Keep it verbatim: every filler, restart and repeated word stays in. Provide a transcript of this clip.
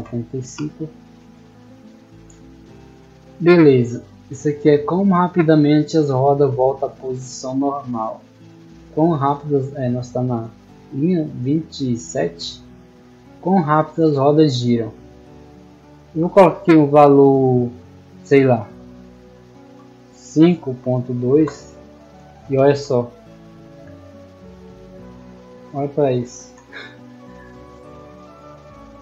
noventa e cinco. Beleza, isso aqui é como rapidamente as rodas voltam à posição normal. Quão rápidas, é, nós estamos na linha vinte e sete. Quão rápido as rodas giram. Eu vou colocar aqui um valor, sei lá, cinco ponto dois. E olha só, olha para isso.